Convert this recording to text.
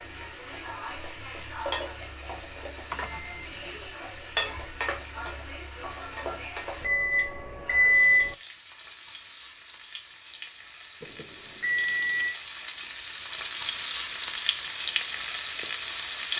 (no speech)